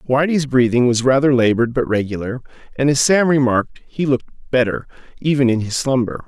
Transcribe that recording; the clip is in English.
Whitey's breathing was rather labored but regular, and as Sam remarked, he looked better, even in his slumber.